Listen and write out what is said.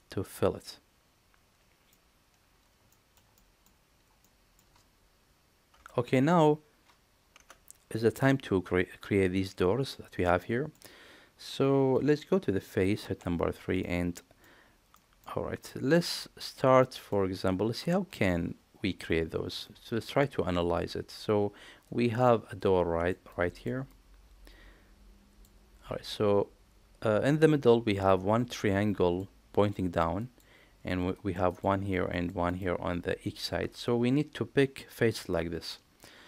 to fill it. Okay, now is the time to create these doors that we have here. So let's go to the face, hit number 3, and alright, let's start, for example, let's see how can we create those. So let's try to analyze it. So we have a door right here. Alright, so in the middle we have one triangle pointing down, and we have one here and one here on the each side. So we need to pick faces like this.